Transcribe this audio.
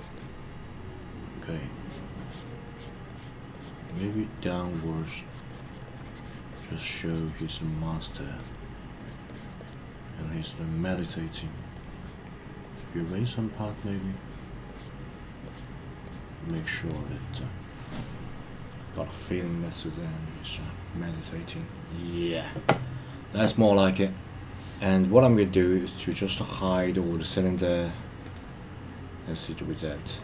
Okay. Maybe downwards just show he's a master and he's meditating. Erase some part maybe. Make sure that got a feeling that Suzanne is meditating. Yeah, that's more like it. And what I'm going to do is to just hide all the cylinder and see with that.